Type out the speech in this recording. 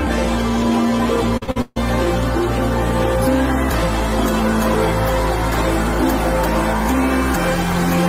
(no speech)